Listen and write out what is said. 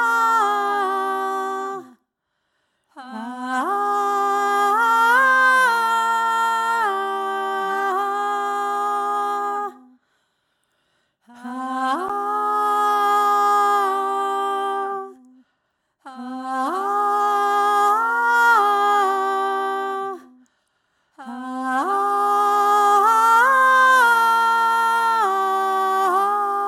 (no speech)